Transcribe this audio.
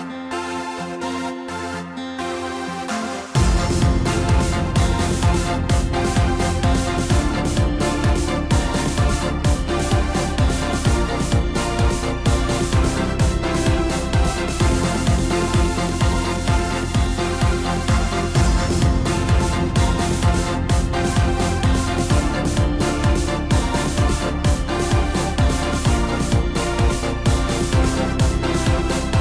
(no speech)